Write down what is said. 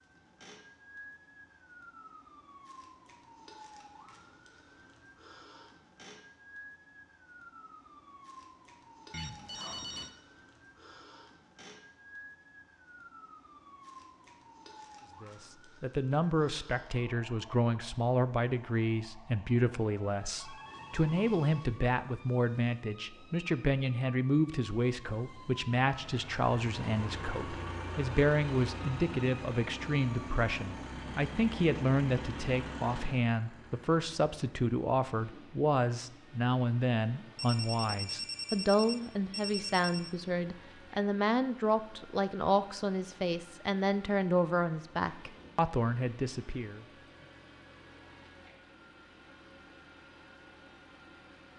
That the number of spectators was growing smaller by degrees and beautifully less. To enable him to bat with more advantage, Mr. Benyon had removed his waistcoat, which matched his trousers and his coat. His bearing was indicative of extreme depression. I think he had learned that to take offhand the first substitute who offered was, now and then, unwise. A dull and heavy sound was heard, and the man dropped like an ox on his face and then turned over on his back. Hawthorne had disappeared.